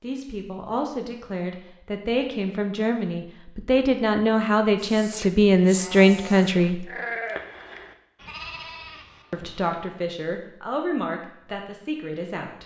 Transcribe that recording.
These people also declared that they came from Germany, but they did not know how they chanced to be in this strange country. Dr. Fisher, I'll remark that the secret is out.